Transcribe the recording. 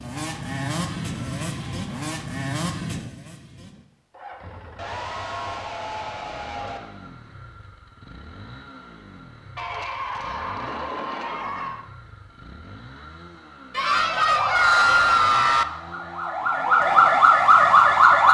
(no speech)